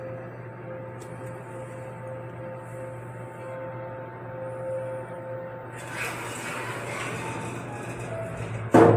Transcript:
(no speech)